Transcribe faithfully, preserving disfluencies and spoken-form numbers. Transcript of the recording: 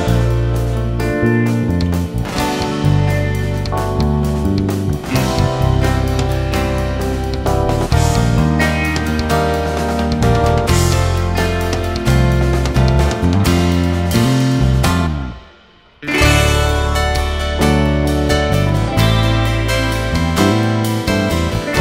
(no speech)